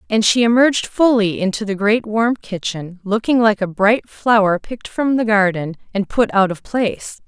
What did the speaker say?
and she emerged fully into the great warm kitchen, looking like a bright flower picked from the garden and put out of place.